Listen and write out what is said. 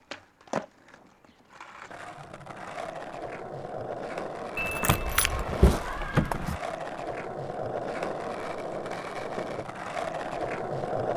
(no speech)